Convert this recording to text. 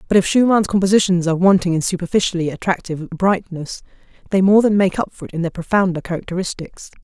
But if Schumann's compositions are wanting in superficially attractive brightness, they more than make up for it in their profounder characteristics.